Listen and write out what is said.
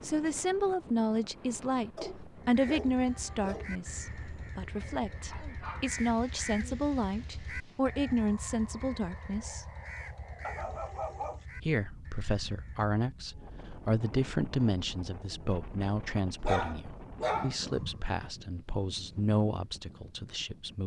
So the symbol of knowledge is light, and of ignorance darkness. But reflect, is knowledge sensible light, or ignorance sensible darkness? Here, Professor Aronnax, are the different dimensions of this boat now transporting you. He slips past and poses no obstacle to the ship's movement.